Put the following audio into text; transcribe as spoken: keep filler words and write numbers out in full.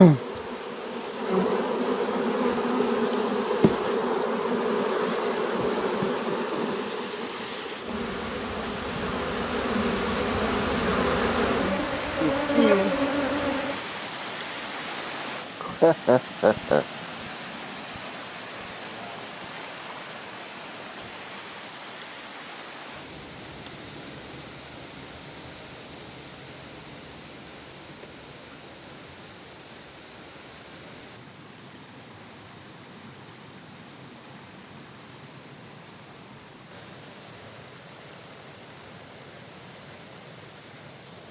(no speech)